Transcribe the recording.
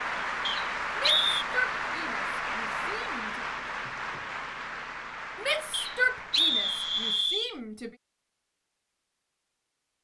Mr. Penis, you seem to be...